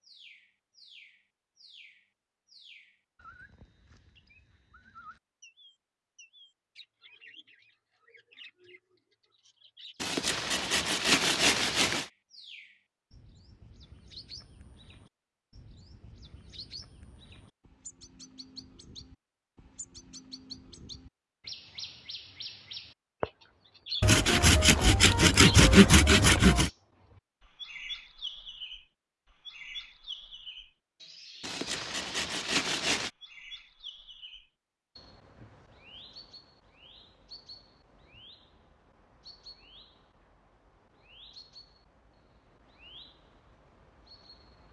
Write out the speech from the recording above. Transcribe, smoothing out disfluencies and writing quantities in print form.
(no speech)